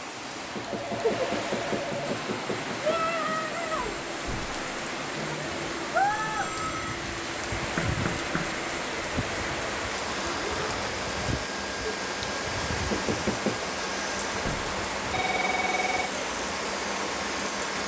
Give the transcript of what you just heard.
(no speech)